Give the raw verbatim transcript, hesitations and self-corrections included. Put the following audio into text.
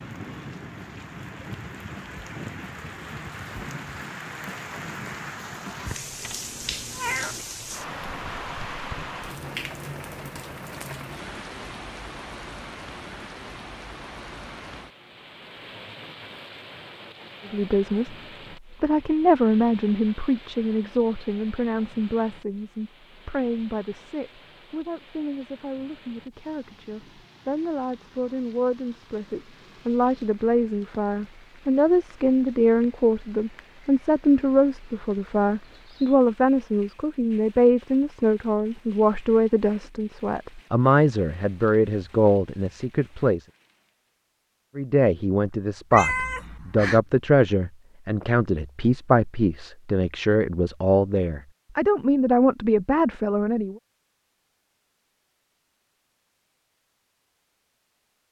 business, but I can never imagine him preaching and exhorting and pronouncing blessings and praying by the sick without feeling as if I were looking at a caricature. Then the lads brought in wood and split it, and lighted a blazing fire, and others skinned the deer and quartered them, and set them to roast before the fire, and while the venison was cooking they bathed in the snow torrent and washed away the dust and sweat. A miser had buried his gold in a secret place. Every day he went to this spot, dug up the treasure, and counted it piece by piece to make sure it was all there. I don't mean that I want to be a bad fellow in any way.